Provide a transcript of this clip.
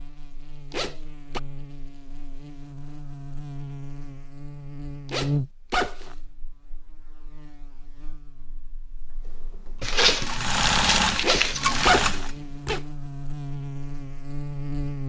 (no speech)